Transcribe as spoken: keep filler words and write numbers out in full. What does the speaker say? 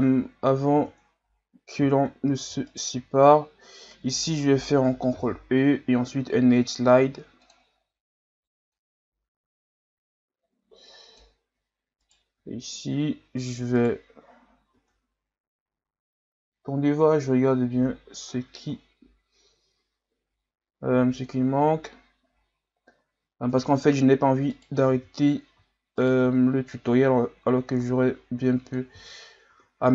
avant que l'on ne se sépare. Ici, je vais faire un contrôle E et ensuite un edge slide. Ici, je vais... Attendez voir, je regarde bien ce qui... Euh, ce qui manque. Parce qu'en fait, je n'ai pas envie d'arrêter euh, le tutoriel alors que j'aurais bien pu